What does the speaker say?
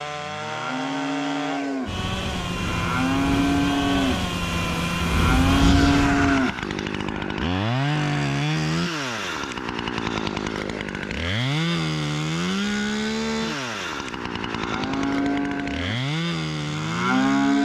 (no speech)